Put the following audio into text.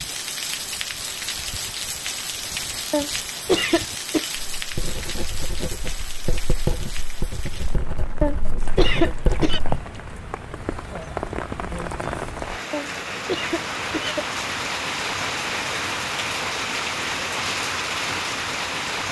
(no speech)